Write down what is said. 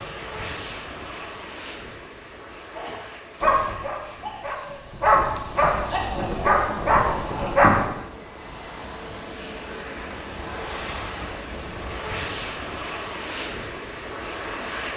(no speech)